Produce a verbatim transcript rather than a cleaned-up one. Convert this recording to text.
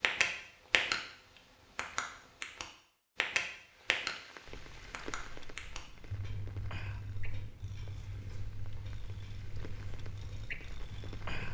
(no speech)